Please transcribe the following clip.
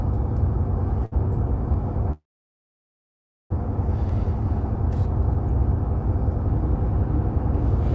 (no speech)